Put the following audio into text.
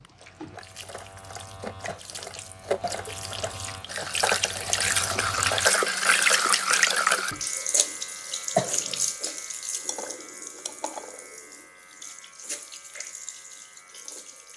(no speech)